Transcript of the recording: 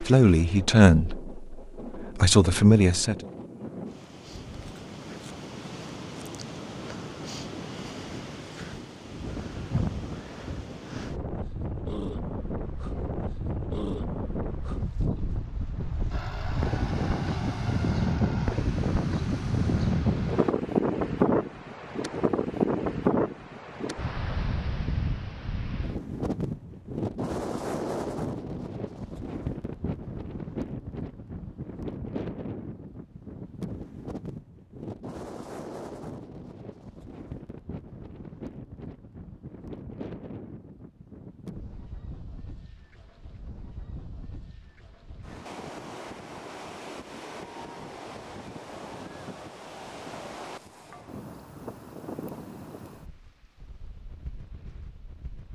Slowly he turned. I saw the familiar set.